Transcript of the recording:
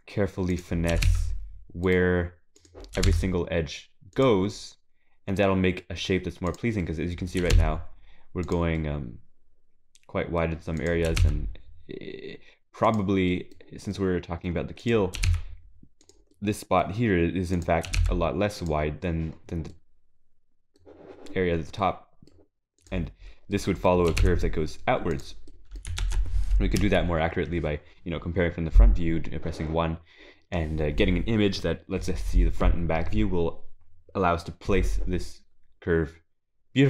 carefully finesse where every single edge goes, and that'll make a shape that's more pleasing, because as you can see right now, we're going quite wide in some areas, and probably, since we're talking about the keel, this spot here is in fact a lot less wide than the area at the top, and this would follow a curve that goes outwards. We could do that more accurately by, comparing from the front view, pressing 1, and getting an image that lets us see the front and back view will allow us to place this curve beautifully.